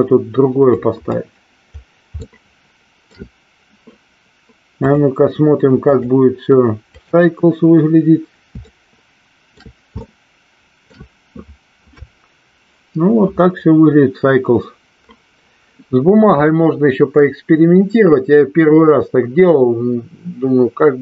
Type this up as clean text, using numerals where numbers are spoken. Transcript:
Тут другое поставить. А ну-ка смотрим, как будет все Cycles выглядеть. Ну вот так все выглядит Cycles. С бумагой можно еще поэкспериментировать. Я первый раз так делал. Думаю, как